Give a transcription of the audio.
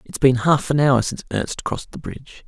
It's been half an hour since Ernst crossed the bridge.